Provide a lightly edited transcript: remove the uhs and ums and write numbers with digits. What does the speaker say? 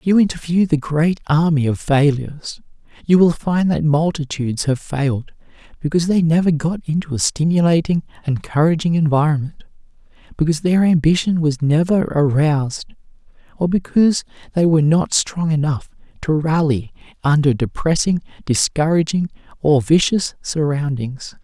You interview the great army of failures. You will find that multitudes have failed because they never got into a stimulating, encouraging environment, because their ambition was never aroused, or because they were not strong enough to rally under depressing, discouraging, or vicious surroundings.